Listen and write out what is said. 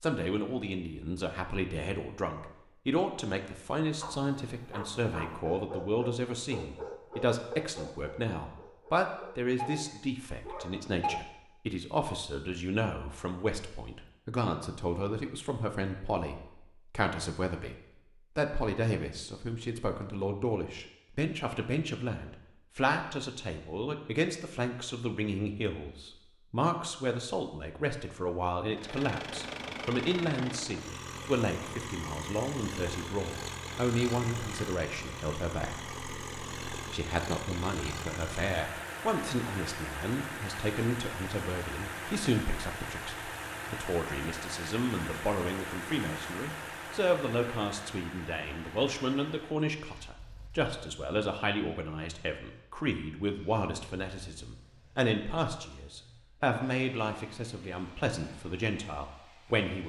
Someday, when all the Indians are happily dead or drunk, it ought to make the finest scientific and survey corps that the world has ever seen. It does excellent work now, but there is this defect in its nature. It is officered, as you know, from West Point. A glance had told her that it was from her friend Polly, Countess of Weatherby, that Polly Davis of whom she had spoken to Lord Dawlish. Bench after bench of land, flat as a table, against the flanks of the ringing hills, marks where the Salt Lake rested for a while in its collapse from an inland sea to a lake 50 miles long and 30 broad. Only one consideration held her back. She had not the money for her fare. Once an honest man has taken to antiverbium, he soon picks up the tricks. The tawdry mysticism and the borrowing from Freemasonry serve the low-caste Sweden dame, the Welshman and the Cornish cotter, just as well as a highly organised heaven, creed with wildest fanaticism, and in past years have made life excessively unpleasant for the Gentile, when he